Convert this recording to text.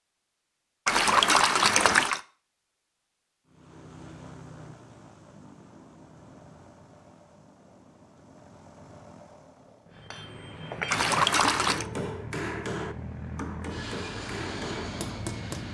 (no speech)